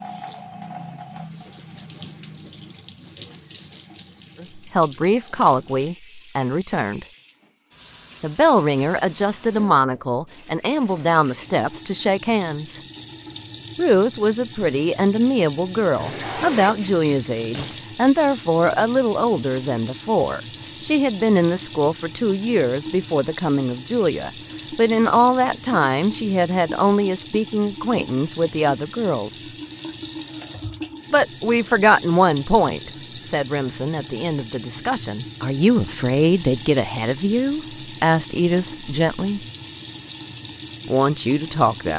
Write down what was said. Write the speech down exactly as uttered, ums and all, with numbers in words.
held brief colloquy, and returned. The bell ringer adjusted a monocle and ambled down the steps to shake hands. Ruth was a pretty and amiable girl, about Julia's age, and therefore a little older than before. She had been in the school for two years before the coming of Julia, but in all that time she had had only a speaking acquaintance with the other girls. "But we've forgotten one point," said Remsen at the end of the discussion. "Are you afraid they'd get ahead of you?" asked Edith gently. "Want you to talk that